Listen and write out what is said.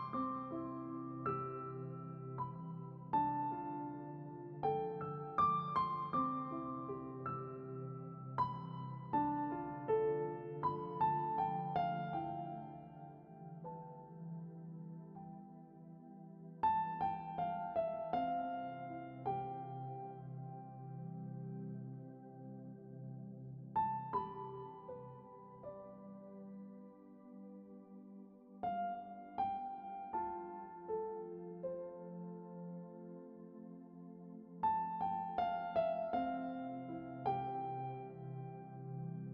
(no speech)